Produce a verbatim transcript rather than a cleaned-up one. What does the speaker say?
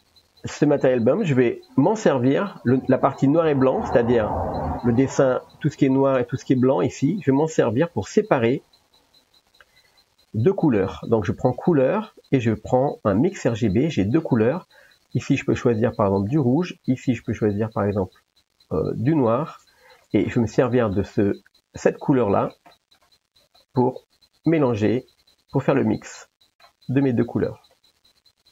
ce matériel B U M, je vais m'en servir, le, la partie noir et blanc, c'est-à-dire le dessin, tout ce qui est noir et tout ce qui est blanc ici, je vais m'en servir pour séparer deux couleurs. Donc je prends couleur et je prends un mix R G B, j'ai deux couleurs. Ici je peux choisir par exemple du rouge, ici je peux choisir par exemple euh, du noir, et je vais me servir de ce, cette couleur-là pour mélanger, pour faire le mix de mes deux couleurs.